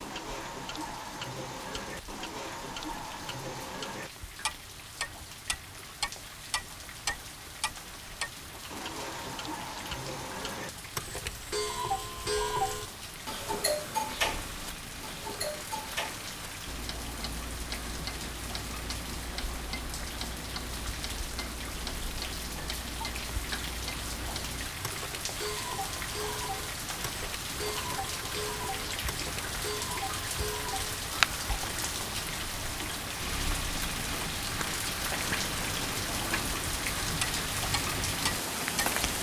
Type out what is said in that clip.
(no speech)